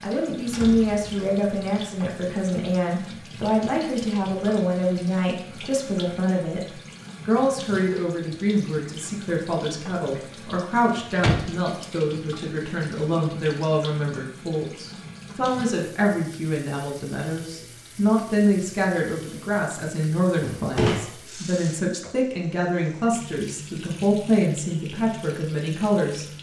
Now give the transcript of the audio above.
I wouldn't be so mean as to rig up an accident for Cousin Anne, though I'd like her to have a little one every night, just for the fun of it. Girls hurried over to Greensburg to seek their father's cattle, or crouched down to milk those which had returned alone to their well-remembered folds. Flowers of every hue enameled the meadows, not thinly scattered over the grass as in northern climes, but in such thick and gathering clusters that the whole plain seemed a patchwork of many colors.